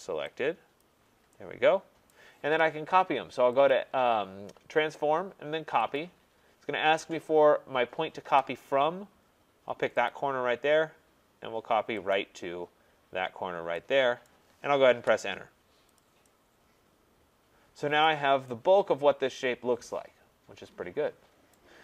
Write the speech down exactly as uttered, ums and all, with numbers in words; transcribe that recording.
selected. There we go. And then I can copy them. So I'll go to um, transform and then copy. It's going to ask me for my point to copy from. I'll pick that corner right there, and we'll copy right to that corner right there. And I'll go ahead and press enter. So now I have the bulk of what this shape looks like, which is pretty good.